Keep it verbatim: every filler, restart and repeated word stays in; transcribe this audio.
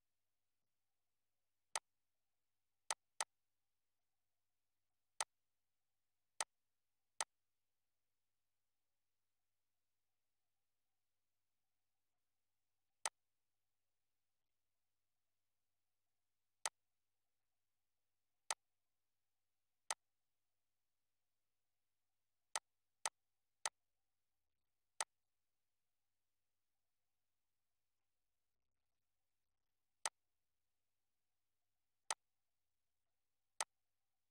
(no speech)